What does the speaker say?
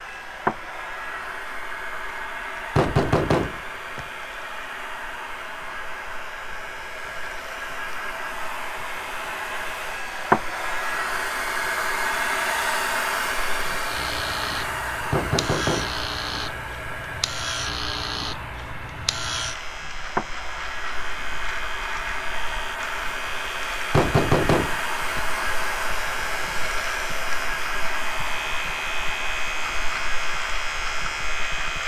(no speech)